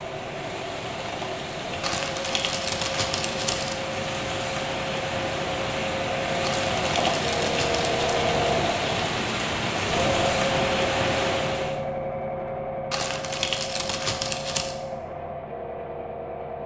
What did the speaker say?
(no speech)